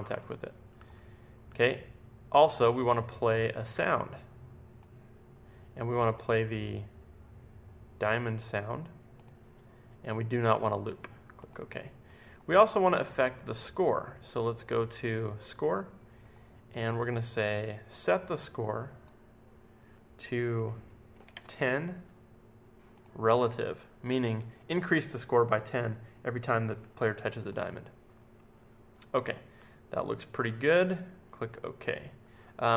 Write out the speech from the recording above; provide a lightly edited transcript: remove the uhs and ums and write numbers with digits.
contact with it. Okay. Also, we want to play a sound, and we want to play the diamond sound, and we do not want to loop. Click OK. We also want to affect the score, so let's go to score, and we're going to say set the score to 10 relative, meaning increase the score by 10 every time the player touches a diamond. Okay, that looks pretty good. Click OK.